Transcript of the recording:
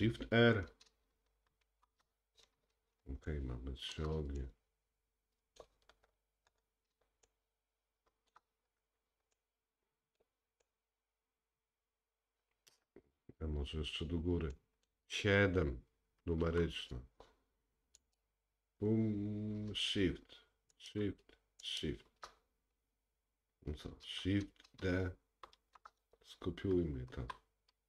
Shift R. Ok, mamy 3 ognie. A może jeszcze do góry. 7 numeryczne. Shift. No co? Shift D. Skopiujmy to.